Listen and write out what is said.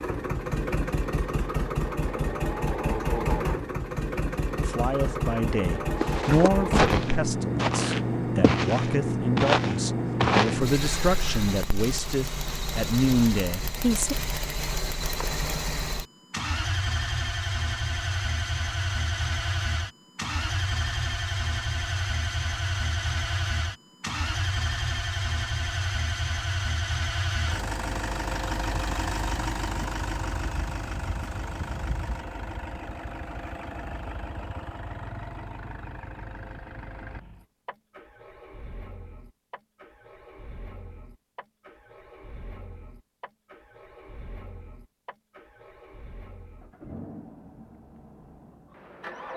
Flieth by day, nor for the pestilence that walketh in darkness, nor for the destruction that wasteth at noonday.